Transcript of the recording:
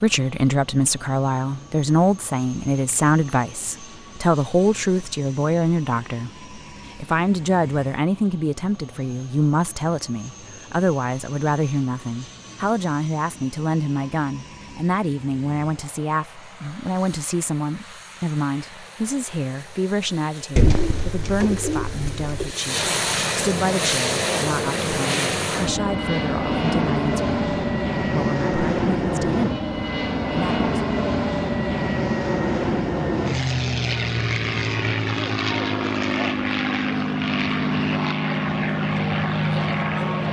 "Richard," interrupted Mr. Carlyle, "there's an old saying, and it is sound advice. Tell the whole truth to your lawyer and your doctor. If I am to judge whether anything can be attempted for you, you must tell it to me. Otherwise, I would rather hear nothing." Hallijohn had asked me to lend him my gun, and that evening when I went to see someone... Never mind. Mrs. Hare, feverish and agitated, with a burning spot in her delicate cheeks, stood by the chair, not up to him. I shied further off and did not answer her. What were my private movements to him? And that was